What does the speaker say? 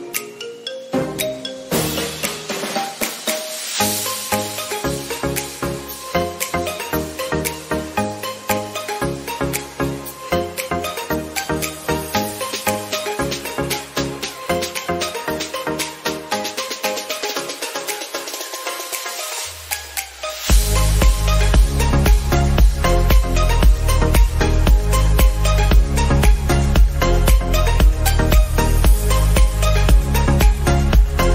(no speech)